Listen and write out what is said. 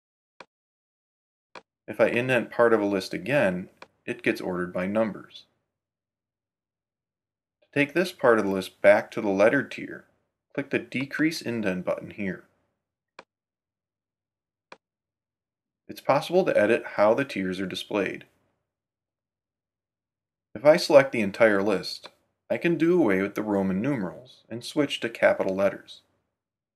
If I indent part of a list again, it gets ordered by numbers. To take this part of the list back to the lettered tier, click the Decrease Indent button here. It's possible to edit how the tiers are displayed. If I select the entire list, I can do away with the Roman numerals and switch to capital letters.